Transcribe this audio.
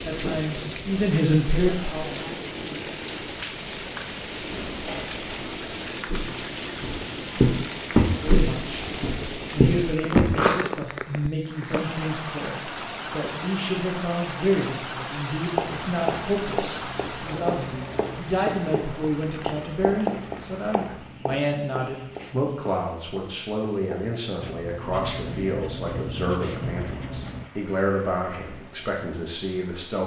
At times, even his impaired power. Very much. And he has been able to assist us in making some things clear that we should have found very difficult indeed, if not hopeless, without him. He died the night before we went to Canterbury, said I. My aunt nodded. Smoke clouds went slowly and insolently across the fields like observing phantoms. He glared about him, expecting to see the stealthy